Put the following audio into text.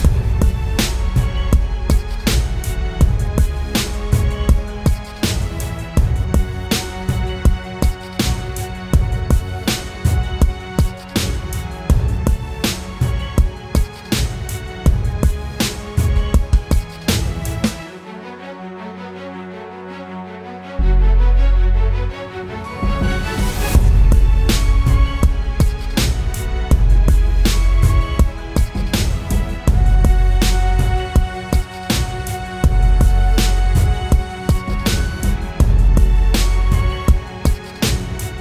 (no speech)